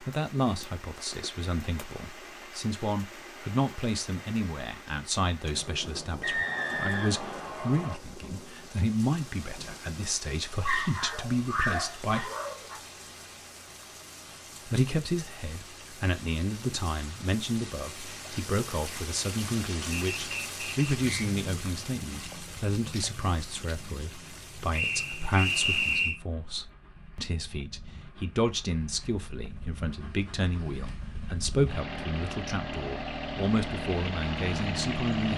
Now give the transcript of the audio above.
But that last hypothesis was unthinkable, since one could not place them anywhere outside those special establishments. I was really thinking that it might be better at this stage for heat to be replaced by... But he kept his head, and at the end of the time mentioned above, he broke off with a sudden conclusion which, reproducing the opening statement, pleasantly surprised Sir Ethelred by its apparent swiftness and force. At his feet, he dodged in skillfully in front of the big turning wheel, and spoke up through the little trapdoor, almost before the man gazing superinely